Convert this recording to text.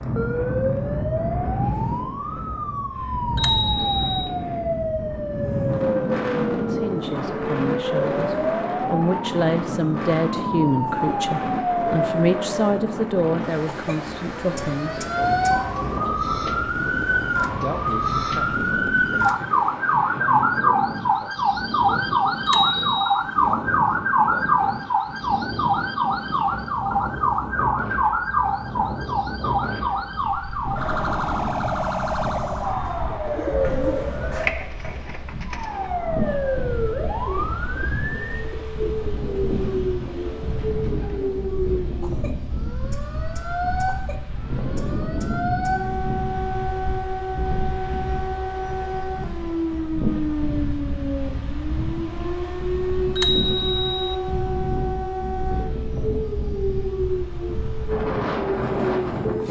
Tinges upon my shoulders, on which lay some dead human creature, and from each side of the door there were constant droppings. Doubtless a captain of the Lancers, one pouring on coffee, water for the pitcher, the other some clothing.